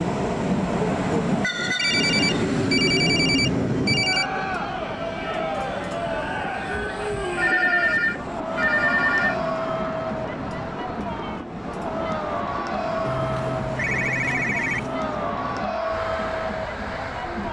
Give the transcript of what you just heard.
(no speech)